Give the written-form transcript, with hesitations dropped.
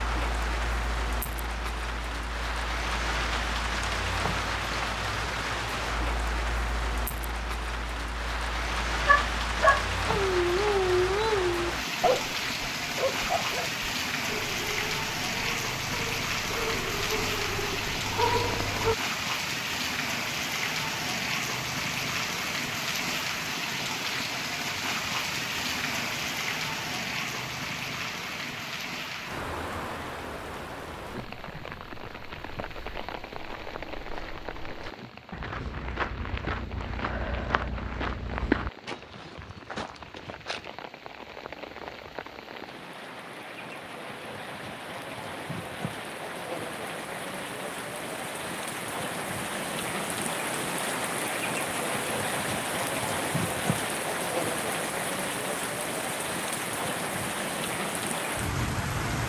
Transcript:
(no speech)